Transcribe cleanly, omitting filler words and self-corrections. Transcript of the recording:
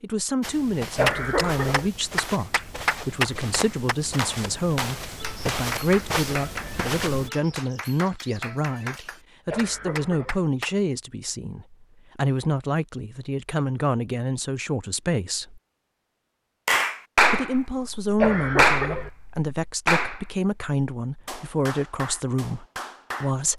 It was some 2 minutes after the time when he reached the spot, which was a considerable distance from his home, but by great good luck the little old gentleman had not yet arrived. At least there was no pony chaise to be seen, and it was not likely that he had come and gone again in so short a space. But the impulse was only momentary, and the vexed look became a kind one before it had crossed the room. Was